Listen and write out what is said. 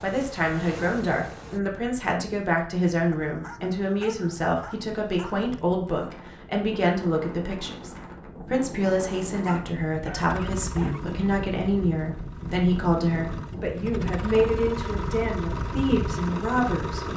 By this time it had grown dark, and the prince had to go back to his own room, and to amuse himself he took up a quaint old book and began to look at the pictures. Prince Peerless hastened after her at the top of his speed, but could not get any nearer. Then he called to her: "But you have made it into a den of thieves and robbers.